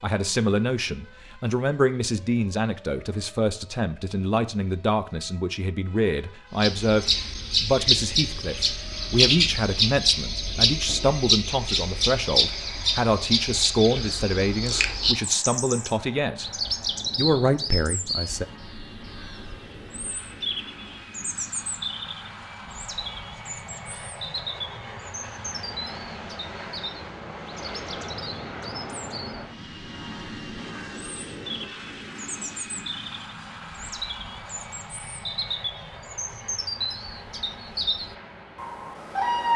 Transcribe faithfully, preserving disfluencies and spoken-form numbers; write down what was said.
I had a similar notion, and remembering Missus Dean's anecdote of his first attempt at enlightening the darkness in which he had been reared, I observed, "But, Missus Heathcliff, we have each had a commencement, and each stumbled and tottered on the threshold. Had our teacher scorned instead of aiding us, we should stumble and totter yet." "You are right, Perry," I said.